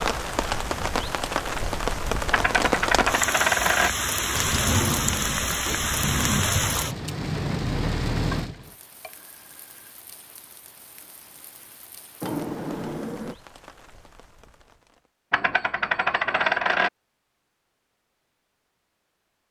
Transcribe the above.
(no speech)